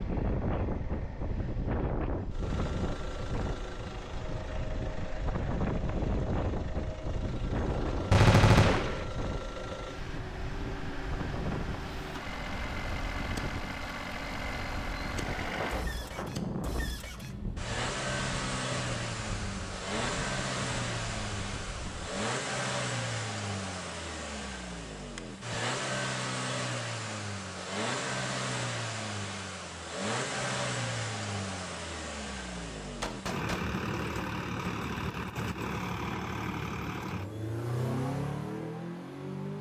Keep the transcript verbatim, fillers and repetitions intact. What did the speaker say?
(no speech)